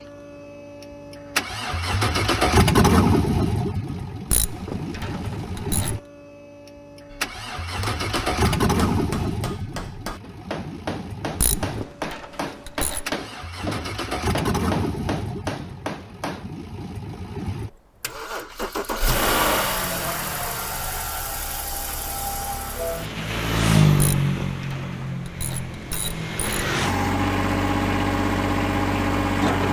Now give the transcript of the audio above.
(no speech)